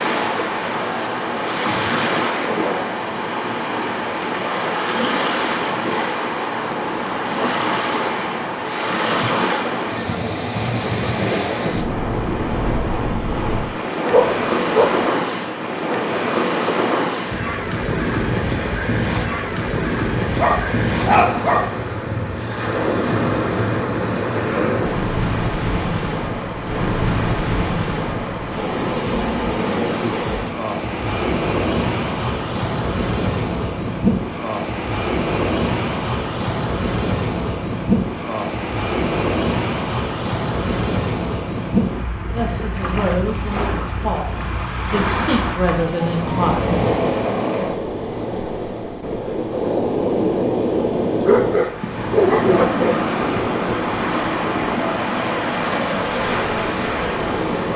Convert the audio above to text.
Yes, it's a rogue or it's a fop. They seek rather than inquire.